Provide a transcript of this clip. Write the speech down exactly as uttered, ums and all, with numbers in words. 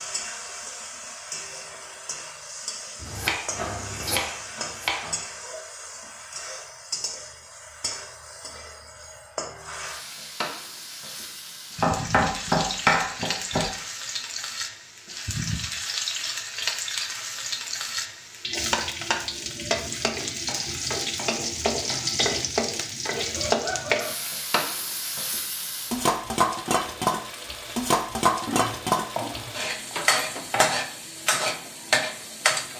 (no speech)